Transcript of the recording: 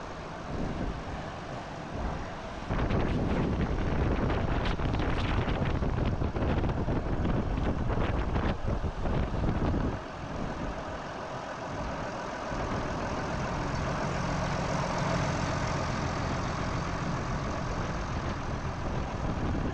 (no speech)